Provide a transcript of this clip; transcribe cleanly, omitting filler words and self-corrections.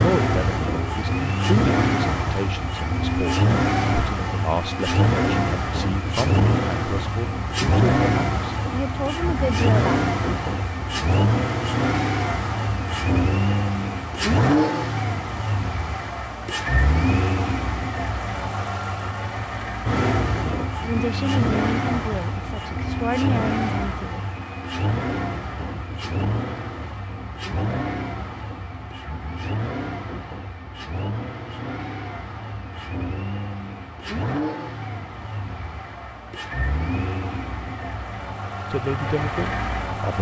Rory Devonport is truly his invitations on this call, putting in the last letter that she had received from him and was for him to go to her house. I have told him a good deal about an edition of Green and Blue of such extraordinary intensity. Said Lady Devonport.